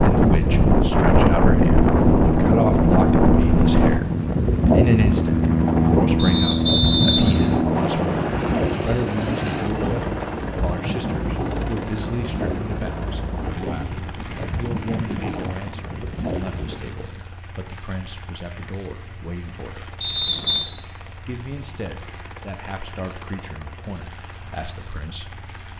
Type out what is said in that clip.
Then the witch stretched out her hand and cut off a lock of the baby's hair, and in an instant the girl sprang up, a peahen once more, to let her wings and go away, while her sisters, who were busily stripping the boughs, laughed. The old woman made no answer and left the stable, but the prince was at the door waiting for her. "Give me instead that half-starved creature in the corner," asked the prince.